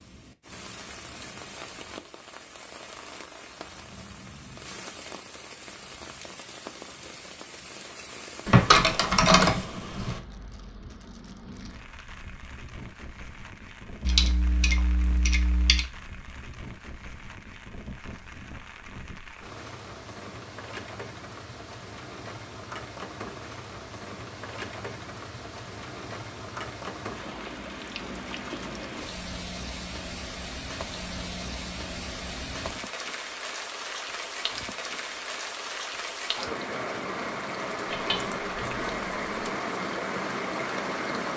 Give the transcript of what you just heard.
(no speech)